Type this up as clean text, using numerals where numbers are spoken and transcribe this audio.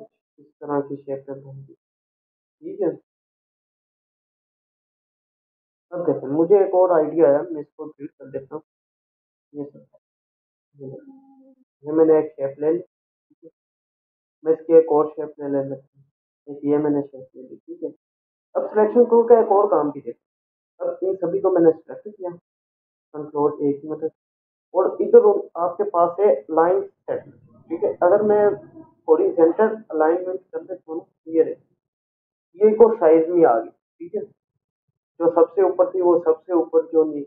इस तरह की शेप में बनती, ठीक है। अब देखते हैं, मुझे एक और आइडिया आया, मैं इसको फिट कर देता हूँ। ये मैंने एक शेप ले ली, मैं इसकी एक और शेप ले लेता हूँ। ये मैंने शेप ले ली, ठीक है। अब सिलेक्शन टूल का एक और काम भी देखो। अब इन सभी को मैंने सिलेक्ट किया कंट्रोल ए की मदद, और इधर आपके पास है लाइन सेट, ठीक है। अगर मैं हॉरिजॉन्टल अलाइनमेंट कर देता हूँ, ये को साइज में आ गई, ठीक है। जो सबसे ऊपर थी वो सबसे ऊपर, जो नीचे